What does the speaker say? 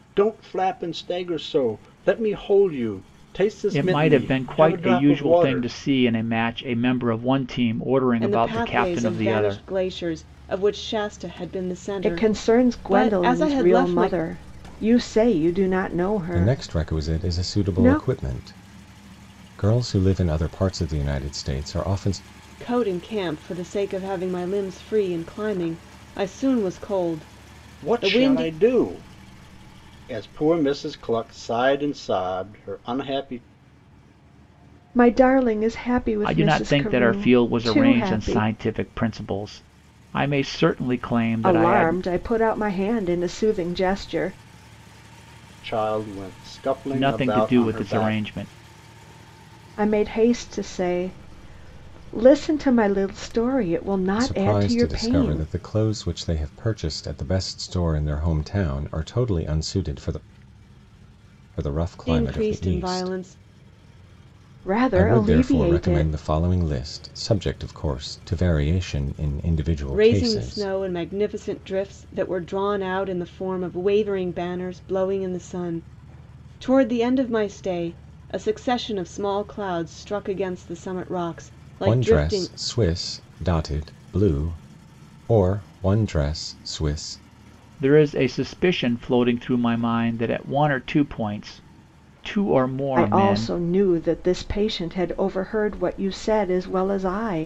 Don't flap and stagger so. Let me hold you. Taste this. It might have been quite a usual thing to see in a match a member of one team ordering about the captain of the other. Glaciers, of which Shasta had been the center. It concerns Gwendolyn's real mother. You say you do not know her. The next requisite is a suitable equipment. Girls who live in other parts of the United States are often... Coat and camp for the sake of having my limbs free in climbing. I soon was cold. What shall I do? As poor Mrs. Cluck sighed and sobbed, her unhappy... My darling is happy with Mrs. I do not think that our field was arranged on scientific principles. I may certainly claim that Alarmed, I put out my hand in a soothing gesture. Child went scuffling nothing about to do with its arrangement. I made haste to say, listen to my little story. It will not add to your pain. Surprised to discover that the clothes which they have purchased at the best store in their hometown are totally unsuited for the rough climate of the East. In violence. Rather I would therefore recommend the following list, subject, of course, to variation in individual cases. Raising the snow in magnificent drifts that were drawn out in the form of wavering banners blowing in the sun. Toward the end of my stay, a succession of small clouds struck against the summit rocks, like one drifting... dress, Swiss, dotted, blue, or one dress, Swiss. There is a suspicion floating through my mind that at one or 2 points, 2 or more men... I also knew that this patient had overheard what you said as well as I.